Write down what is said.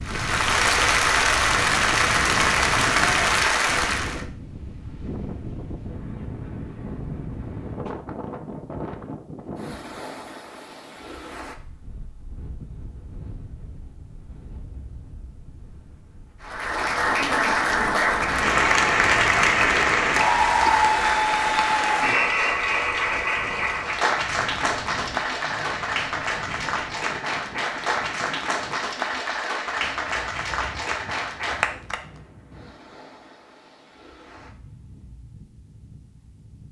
(no speech)